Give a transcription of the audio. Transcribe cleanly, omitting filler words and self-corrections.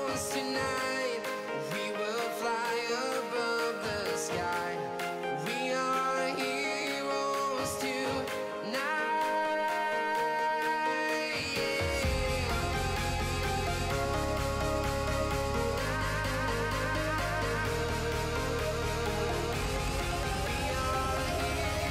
Tonight we will fly above the sky. We are heroes tonight, yeah. We are